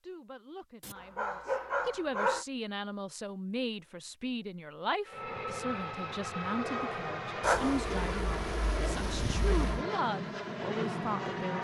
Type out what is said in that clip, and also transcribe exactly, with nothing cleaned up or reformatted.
Do but look at my horse. Did you ever see an animal so made for speed in your life? The servant had just mounted the carriage and was driving off. Such true blood! Always thought that there